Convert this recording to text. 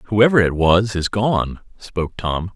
"Whoever it was is gone," spoke Tom.